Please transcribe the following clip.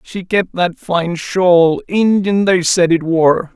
She kept that fine shawl Indian they said it were.